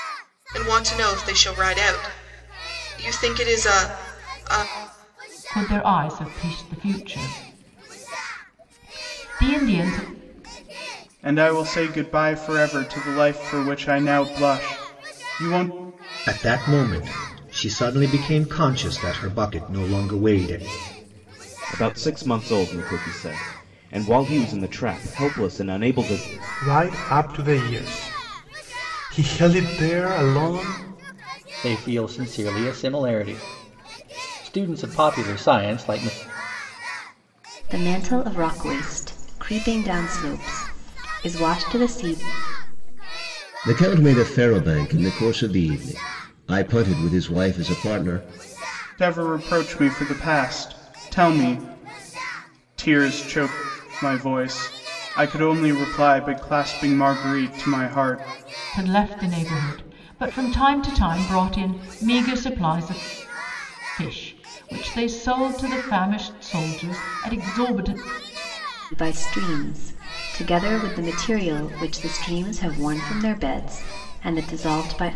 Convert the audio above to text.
and want to know if they shall ride out. You think it is But their eyes have pierced the future. The Indians... And I will say goodbye forever to the life for which I now blush. You won't... At that moment, she suddenly became conscious that her bucket no longer weighed it. About 6 months old, Mukoki said, and while he was in the trap, helpless and unable to... Right up to the ears. He held it there alone. They feel sincerely a similarity. Students of popular science like... The mantle of rock waste, creeping down slopes, is washed to the sea. The Count made a faro bank in the course of the evening. I punted with his wife as a partner. Never reproach me for the past. Tell me. Tears choked my voice. I could only reply by clasping Marguerite to my heart. Had left the neighborhood, but from time to time brought in meager supplies of fish, which they sold to the famished soldiers at exorbitant... By streams, together with the material which the streams have worn from their beds, and that dissolved by